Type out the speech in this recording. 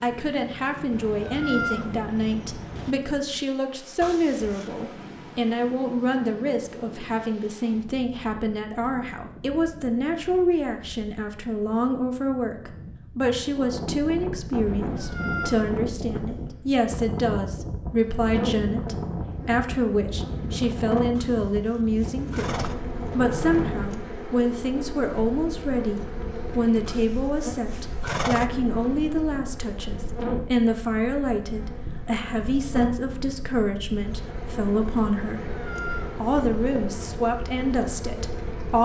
I couldn't half enjoy anything that night because she looked so miserable, and I won't run the risk of having the same thing happen at our house. It was the natural reaction after long overwork, but she was too inexperienced to understand it. "Yes, it does," replied Janet, after which she fell into a little musing fit. But somehow, when things were almost ready, when the table was set, lacking only the last touches, and the fire lighted, a heavy sense of discouragement fell upon her. All the rooms swept and dusted,